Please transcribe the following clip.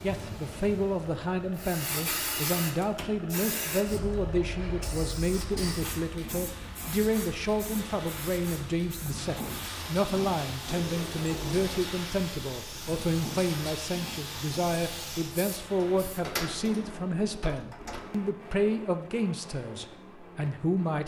Yet the fable of the Haydn pamphlet is undoubtedly the most valuable addition which was made to English literature during the short and troubled reign of James II, not a line tending to make virtue contemptible or to inflame licentious desire would thenceforward have proceeded from his pen, in the prey of gamesters, and who might